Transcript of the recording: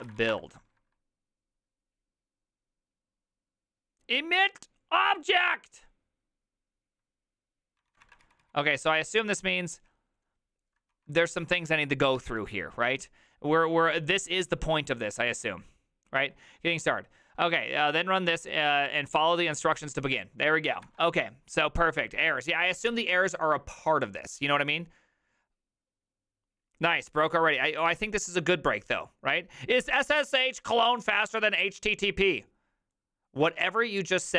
build. Emit object! Okay, so I assume this means there's some things I need to go through here, right? This is the point of this, I assume, right? Getting started. Okay, then run this and follow the instructions to begin. There we go. Okay, so perfect. Errors. Yeah, I assume the errors are a part of this. You know what I mean? Nice, broke already. I think this is a good break, though, right? Is SSH clone faster than HTTP? Whatever you just said.